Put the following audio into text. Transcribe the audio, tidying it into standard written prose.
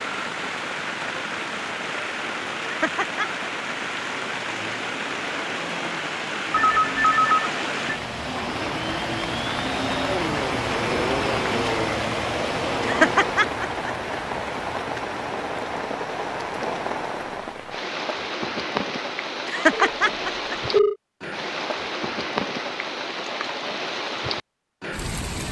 (no speech)